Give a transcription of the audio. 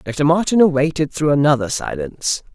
Dr. Martineau waited through another silence.